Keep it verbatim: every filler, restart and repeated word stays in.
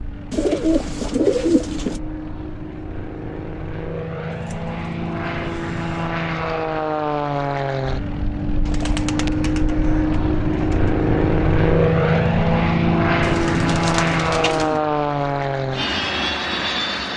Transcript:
(no speech)